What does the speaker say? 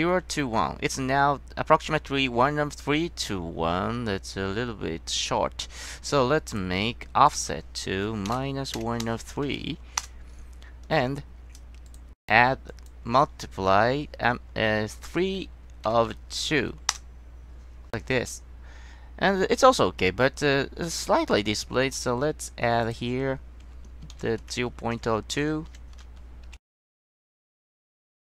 021. It's now approximately 1 of 3 to 1. That's a little bit short. So let's make offset to -1 of 3 and multiply 3 of 2 like this. And it's also okay, but slightly displayed, so let's add here the 0.02